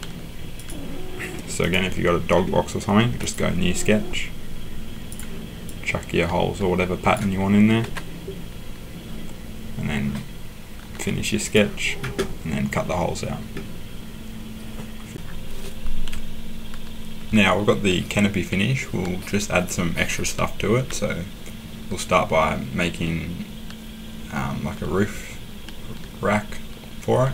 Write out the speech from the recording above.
So again, if you've got a dog box or something, just go new sketch, chuck your holes or whatever pattern you want in there, and then finish your sketch, and then cut the holes out. Now we've got the canopy finish, we'll just add some extra stuff to it. So we'll start by making like a roof rack for it.